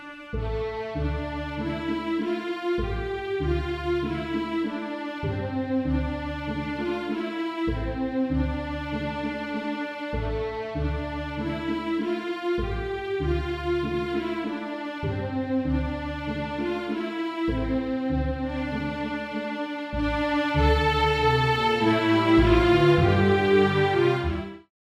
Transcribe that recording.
(no speech)